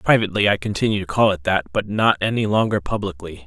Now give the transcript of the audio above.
Privately, I continue to call it that, but not any longer publicly.